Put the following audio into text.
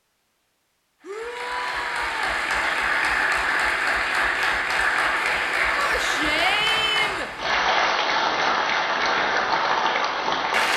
(no speech)